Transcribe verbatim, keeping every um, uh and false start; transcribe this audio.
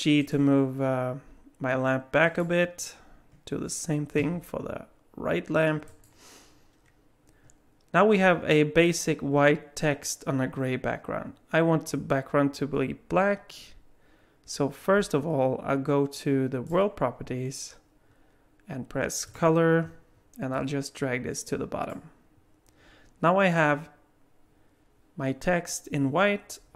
G to move uh, my lamp back a bit. Do the same thing for the right lamp. Now we have a basic white text on a gray background. I want the background to be black. So first of all, I'll go to the world properties and press color, and I'll just drag this to the bottom. Now I have my text in white